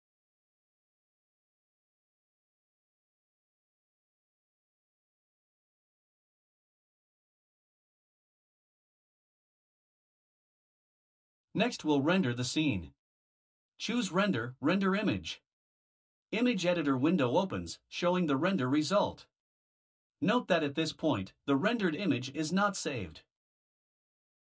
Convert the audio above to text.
Next we'll render the scene. Choose Render, Render Image. Image Editor window opens, showing the render result. Note that at this point, the rendered image is not saved.